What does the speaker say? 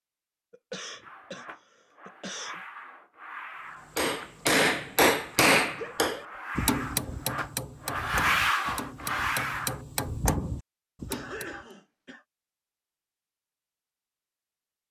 (no speech)